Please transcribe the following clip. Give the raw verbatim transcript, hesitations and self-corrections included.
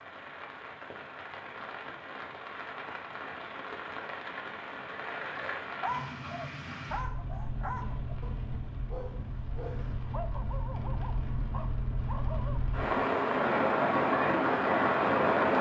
(no speech)